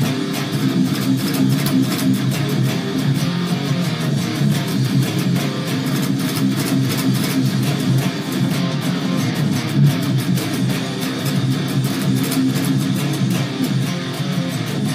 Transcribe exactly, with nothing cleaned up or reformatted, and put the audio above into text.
(no speech)